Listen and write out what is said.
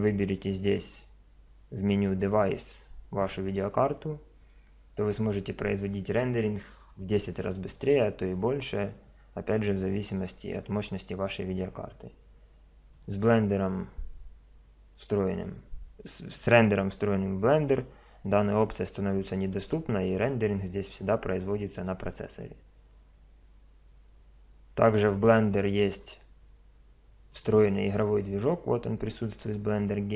выберете здесь в меню Device вашу видеокарту, то вы сможете производить рендеринг в 10 раз быстрее, а то и больше, опять же в зависимости от мощности вашей видеокарты. С блендером встроенным, с рендером встроенным в Blender данная опция становится недоступна, и рендеринг здесь всегда производится на процессоре. Также в Blender есть встроенный игровой движок, вот он присутствует в Blender Game.